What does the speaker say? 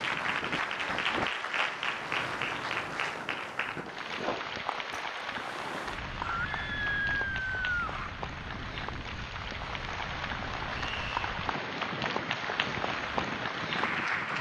(no speech)